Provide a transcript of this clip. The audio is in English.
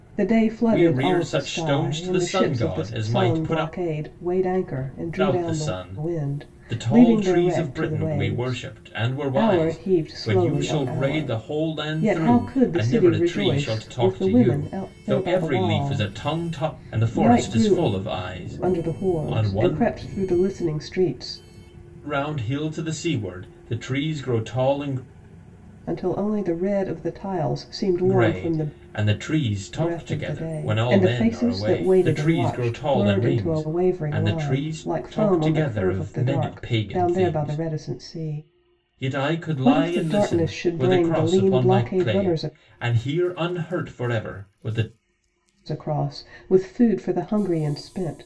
The day flooded all the such sky, stones to the sun god as might put up weighed anchor and drew down the sun. Wind. The tall trees of Britain we worshipped and were wise, when you shall raid the whole land through, and never a tree shall talk to you, though every leaf is a tongue-top, and the forest is full of eyes. Under the wharves, and crept through the listening streets. Round hill to the seaward, the trees grow tall and until only the red of the tiles seemed warm from the and the trees talk together when all men are away. The trees grow tall and rings, and the trees talk together of many pagan things. By the reticent sea. Yet I could lie and listen with a cross upon my clay, and hear unhurt forever with the across, with food for the hungry and spent.